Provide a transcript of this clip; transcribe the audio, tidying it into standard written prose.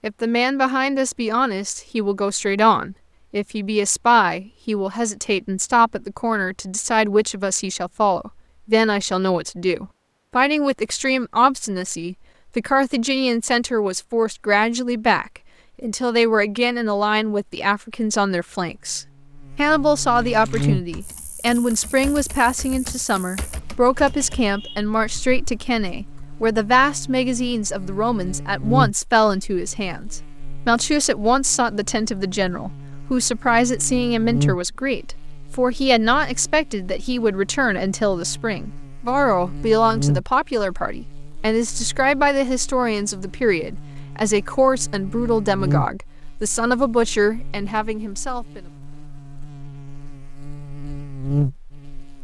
If the man behind us be honest, he will go straight on. If he be a spy, he will hesitate and stop at the corner to decide which of us he shall follow. Then I shall know what to do." Fighting with extreme obstinacy, the Carthaginian center was forced gradually back, until they were again in a line with the Africans on their flanks. Hannibal saw the opportunity, and when spring was passing into summer, broke up his camp and marched straight to Cannae, where the vast magazines of the Romans at once fell into his hands. Malchus at once sought the tent of the general, whose surprise at seeing Amyntas was great, for he had not expected that he would return until the spring. Varro belonged to the popular party, and is described by the historians of the period as a coarse and brutal demagogue, the son of a butcher, and having himself been